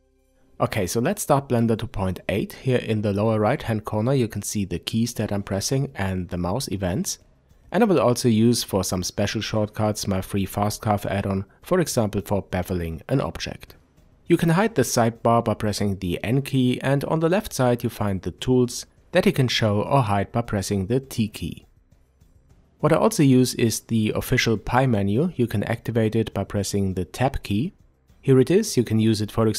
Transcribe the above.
Okay, so let's start Blender to point 8. Here in the lower right hand corner you can see the keys that I'm pressing and the mouse events. And I will also use for some special shortcuts my free FastCarve add-on, for example for beveling an object. You can hide the sidebar by pressing the N key, and on the left side you find the tools that you can show or hide by pressing the T key. What I also use is the official Pi menu. You can activate it by pressing the Tab key. Here it is, you can use it for example